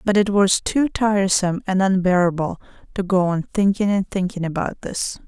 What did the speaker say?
but it was too tiresome and unbearable to go on thinking and thinking about this.